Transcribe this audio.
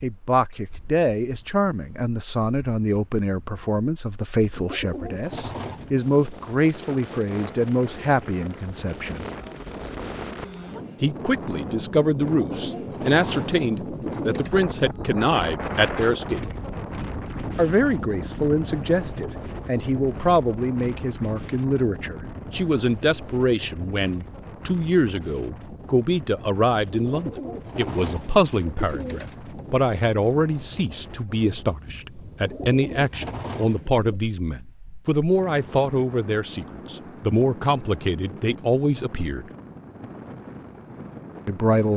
A Bacchic day is charming, and the sonnet on the open-air performance of the Faithful Shepherdess is most gracefully phrased and most happy in conception. He quickly discovered the ruse, and ascertained that the prince had connived at their escape. Are very graceful and suggestive, and he will probably make his mark in literature. She was in desperation when, 2 years ago, Kobita arrived in London. It was a puzzling paragraph, but I had already ceased to be astonished at any action on the part of these men. For the more I thought over their secrets, the more complicated they always appeared. A bridal